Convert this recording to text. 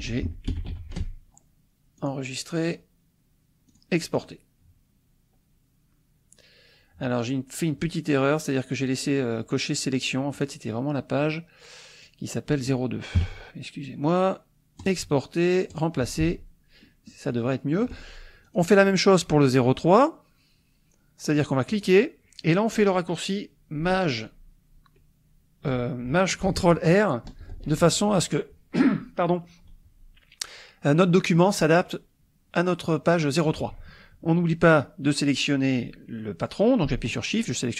J'ai enregistré, exporté. Alors j'ai fait une petite erreur, c'est-à-dire que j'ai laissé cocher sélection. En fait, c'était vraiment la page qui s'appelle 02. Excusez-moi. Exporter, remplacer. Ça devrait être mieux. On fait la même chose pour le 03. C'est-à-dire qu'on va cliquer. Et là, on fait le raccourci Maj CTRL R de façon à ce que notre document s'adapte à notre page 03. On n'oublie pas de sélectionner le patron, donc j'appuie sur Shift, je sélectionne